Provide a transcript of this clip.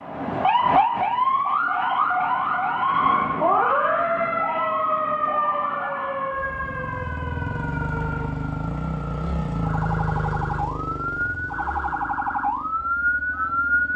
(no speech)